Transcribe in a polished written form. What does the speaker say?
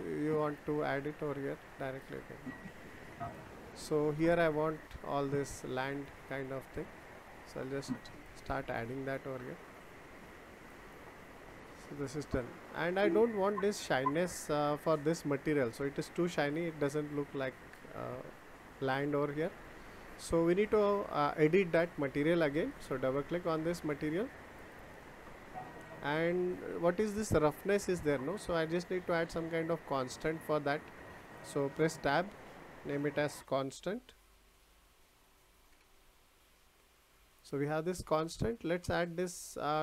you want to add it over here directly. So here I want all this land kind of thing, so I'll just start adding that over here. So this is done, and I don't want this shyness for this material, so it is too shiny, it doesn't look like land over here. So we need to edit that material again. So double click on this material, and what is this roughness is there, no? So I just need to add some kind of constant for that. So press tab, name it as constant. So we have this constant. Let's add this